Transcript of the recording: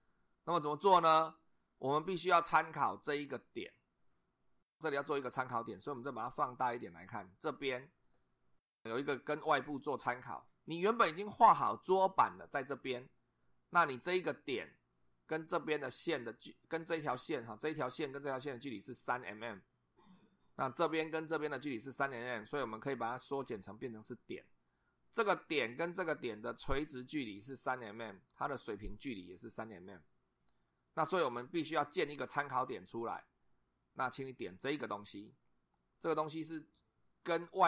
那么怎么做呢？我们必须要参考这一个点，这里要做一个参考点，所以我们再把它放大一点来看，这边有一个跟外部做参考。你原本已经画好桌板了，在这边，那你这一个点跟这边的线的跟这一条线这一条线跟这条线的距离是 3mm， 那这边跟这边的距离是 3mm， 所以我们可以把它缩减成变成是点。这个点跟这个点的垂直距离是 3mm， 它的水平距离也是 3mm。 那所以我们必须要建一个参考点出来，那请你点这一个东西，这个东西是跟外